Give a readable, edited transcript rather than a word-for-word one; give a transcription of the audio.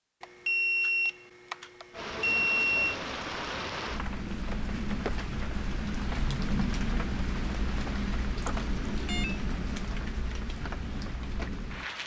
(no speech)